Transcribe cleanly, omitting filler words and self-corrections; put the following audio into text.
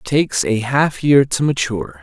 takes a half year to mature.